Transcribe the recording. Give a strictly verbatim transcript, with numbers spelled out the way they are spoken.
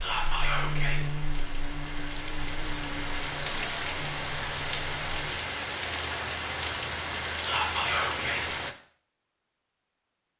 Are you okay? Are you okay?